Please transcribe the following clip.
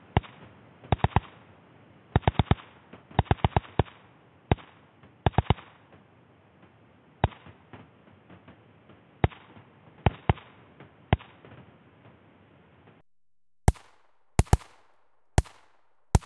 (no speech)